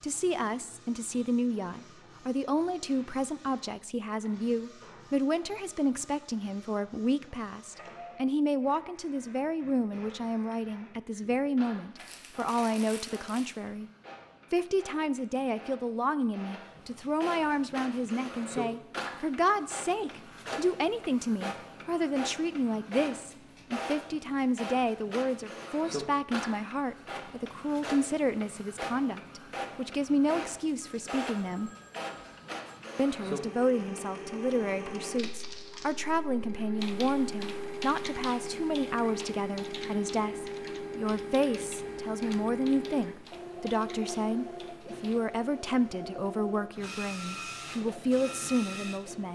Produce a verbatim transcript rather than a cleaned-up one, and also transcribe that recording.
To see us and to see the new yacht are the only two present objects he has in view. Midwinter has been expecting him for a week past, and he may walk into this very room in which I am writing at this very moment, for all I know to the contrary. Fifty times a day I feel the longing in me to throw my arms round his neck and say, "For God's sake, do anything to me, rather than treat me like this." And fifty times a day the words are forced back into my heart by the cruel considerateness of his conduct, which gives me no excuse for speaking them. Winter was devoting himself to literary pursuits. Our traveling companion warned him not to pass too many hours together at his desk. "Your face tells me more than you think," the doctor said. "If you are ever tempted to overwork your brain, you will feel it sooner than most men."